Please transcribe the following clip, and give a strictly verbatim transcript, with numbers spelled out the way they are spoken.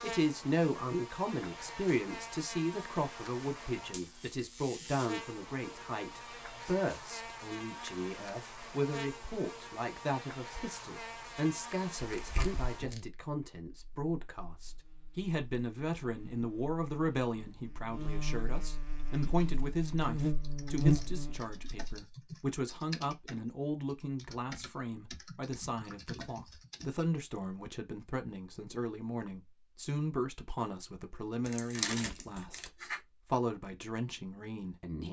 It is no uncommon experience to see the crop of a wood pigeon that is brought down from a great height burst on reaching the earth with a report like that of a pistol, and scatter its undigested contents broadcast. He had been a veteran in the War of the Rebellion, he proudly assured us, and pointed with his knife to his discharge paper, which was hung up in an old-looking glass frame by the side of the clock. The thunderstorm, which had been threatening since early morning, soon burst upon us with a preliminary wind blast, followed by drenching rain.